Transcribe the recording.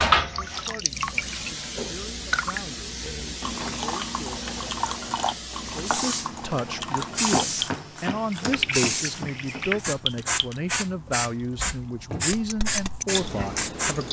Focus, touch, repeat it, and on this basis may be built up an explanation of values in which reason and forethought have a